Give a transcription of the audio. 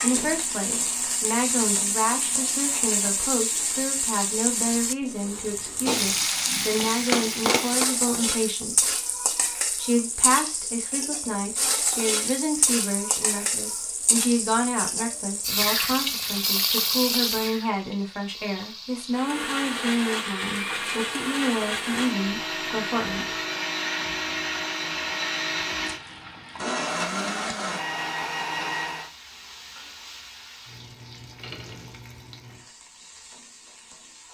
In the first place, Magdalen's rash assertion of a pope proved to have no better reason to excuse it than Magdalen's incorrigible impatience. She had passed a sleepless night, she had risen feverish and restless, and she had gone out, reckless of all consequences, to cool her burning head in the fresh air. This melancholy journey of mine will keep me away from England for a fortnight.